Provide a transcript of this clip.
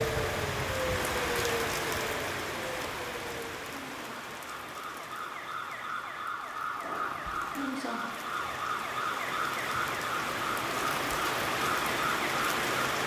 (no speech)